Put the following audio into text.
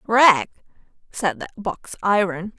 "Rag," said the box iron.